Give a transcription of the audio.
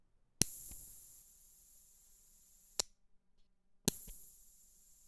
(no speech)